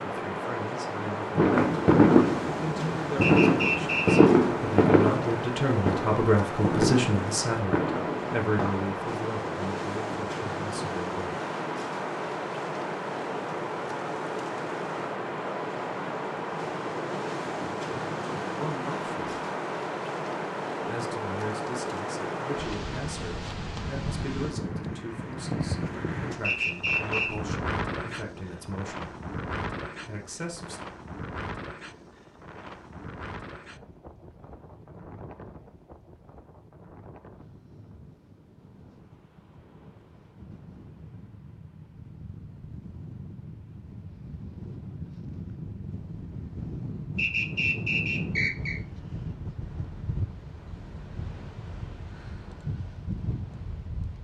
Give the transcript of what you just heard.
friends and not determine the topographical position of the satellite. Every relief is welcome in the reflection of the solar world. As to the nearest distance at which it would pass Earth, that must be the result of two forces, attraction and repulsion, affecting its motion. An excessive